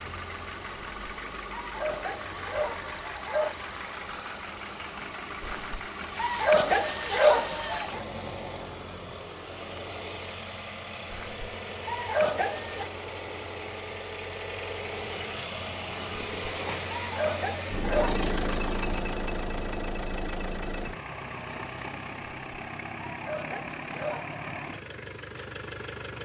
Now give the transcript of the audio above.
(no speech)